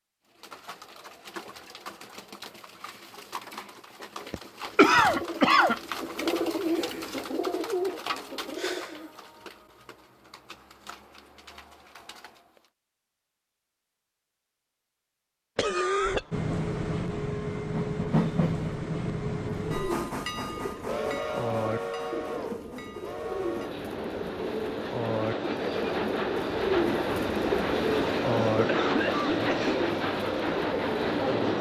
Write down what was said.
(no speech)